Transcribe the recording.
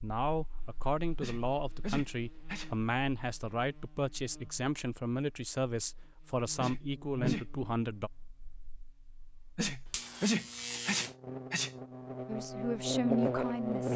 Now, according to the law of the country, a man has the right to purchase exemption from military service for a sum equivalent to $200. Who have shown you kindness